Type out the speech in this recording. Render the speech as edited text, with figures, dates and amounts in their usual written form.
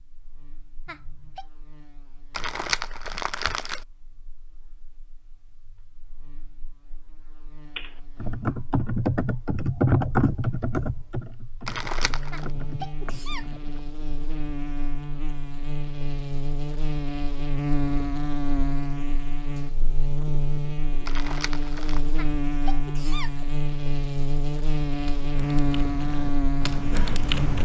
(no speech)